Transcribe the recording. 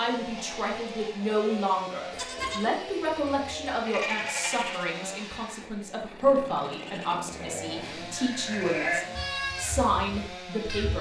I will be trifled with no longer. Let the recollection of your aunt's sufferings in consequence of her folly and obstinacy teach you a lesson. Sign the paper.